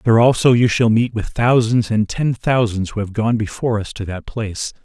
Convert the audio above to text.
There also you shall meet with thousands and 10,000s who have gone before us to that place.